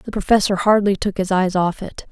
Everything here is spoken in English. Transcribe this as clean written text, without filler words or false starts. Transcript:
The professor hardly took his eyes off it.